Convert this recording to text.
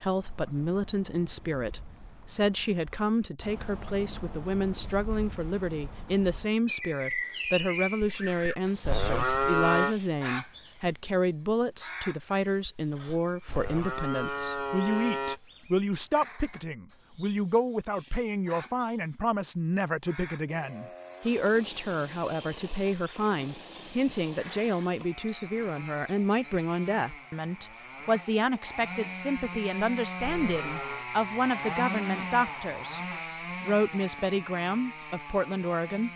health but militant in spirit, said she had come to take her place with the women struggling for liberty in the same spirit that her revolutionary ancestor, Eliza Zane, had carried bullets to the fighters in the War for Independence. Will you eat? Will you stop picketing? Will you go without paying your fine and promise never to picket again? He urged her, however, to pay her fine, hinting that jail might be too severe on her and might bring on death. Was the unexpected sympathy and understanding of one of the government doctors, wrote Miss Betty Graham of Portland, Oregon.